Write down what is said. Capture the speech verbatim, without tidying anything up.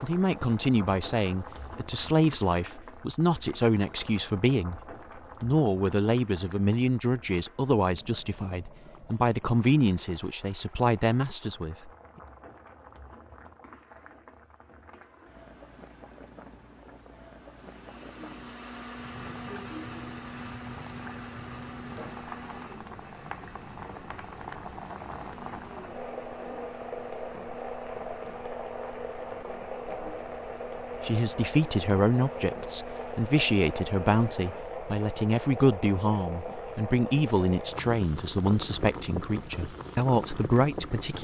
And he might continue by saying that a slave's life was not its own excuse for being, nor were the labours of a million drudges otherwise justified than by the conveniences which they supplied their masters with. She has defeated her own objects and vitiated her bounty by letting every good do harm and bring evil in its train to some unsuspecting creature. Thou art the bright particular